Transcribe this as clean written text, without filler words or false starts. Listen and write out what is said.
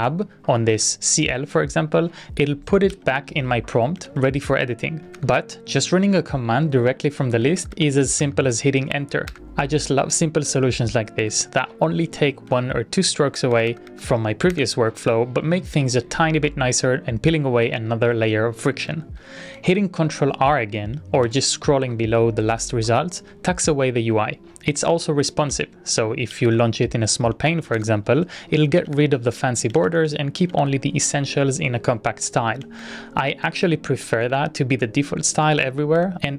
on this CL, for example, it'll put it back in my prompt ready for editing. But just running a command directly from the list is as simple as hitting enter. I just love simple solutions like this that only take 1 or 2 strokes away from my previous workflow, but make things a tiny bit nicer and peeling away another layer of friction. Hitting Ctrl R again, or just scrolling below the last results, tucks away the UI. It's also responsive, so if you launch it in a small pane, for example, it'll get rid of the fancy borders and keep only the essentials in a compact style. I actually prefer that to be the default style everywhere, and